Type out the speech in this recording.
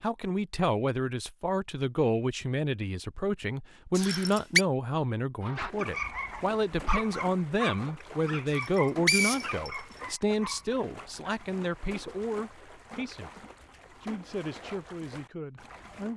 How can we tell whether it is far to the goal which humanity is approaching when we do not know how men are going toward it, while it depends on them whether they go or do not go, stand still, slacken their pace, or hasten? Jude said as cheerfully as he could,